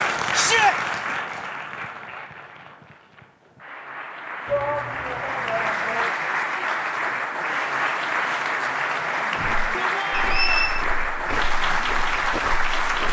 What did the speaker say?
Shit!